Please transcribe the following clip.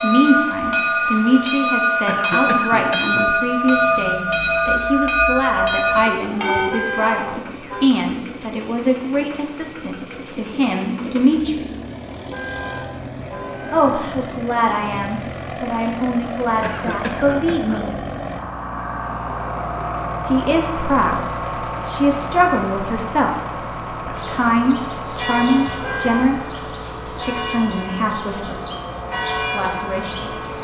Meantime, Dmitri had said outright on the previous day that he was glad that Ivan was his rival, and that it was a great assistance to him, Dmitri. "Oh, how glad I am! But I am only glad of that, believe me." He is proud. She is struggling with herself. Kind, charming, generous, she explained in a half-whisper. Laceration.